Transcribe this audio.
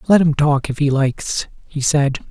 "Let him talk if he likes," he said.